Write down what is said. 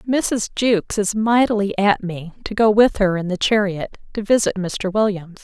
Mrs. Jewkes is mightily at me to go with her in the chariot to visit Mr. Williams.